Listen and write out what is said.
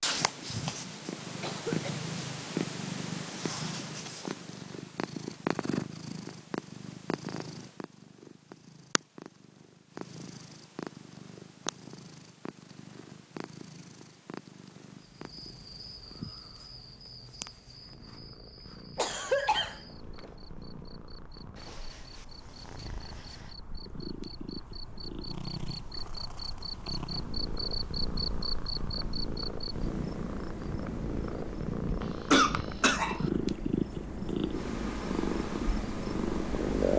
(no speech)